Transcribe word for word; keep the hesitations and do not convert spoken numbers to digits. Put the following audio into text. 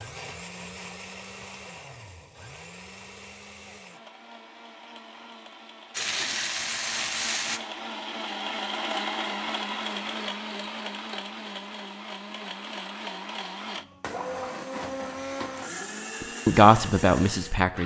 Gossip about Missus Packard